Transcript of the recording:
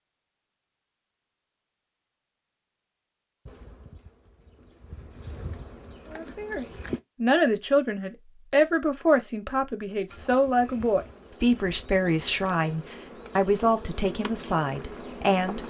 Poor Fairy. None of the children had ever before seen Papa behave so like a boy. Feverish Fairy's shrine, I resolved to take him aside, and,